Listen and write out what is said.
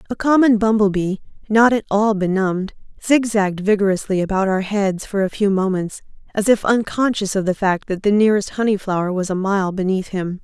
A common bumblebee, not at all benumbed, zigzagged vigorously about our heads for a few moments, as if unconscious of the fact that the nearest honey flower was a mile beneath him.